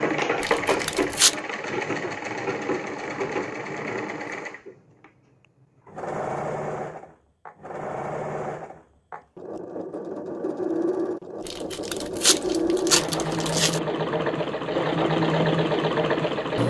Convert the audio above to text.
(no speech)